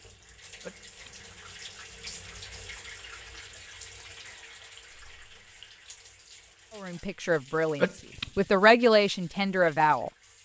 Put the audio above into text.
But picture of brilliancy, with the regulation tender avowal.